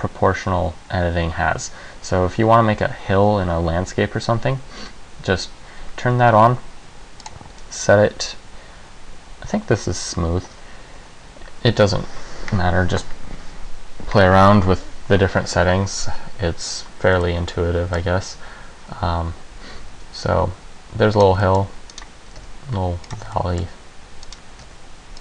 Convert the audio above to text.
proportional editing has. So if you want to make a hill in a landscape or something, just turn that on, set it, I think this is smooth. It doesn't matter, just play around with the different settings. It's fairly intuitive, I guess. So there's a little hill, little valley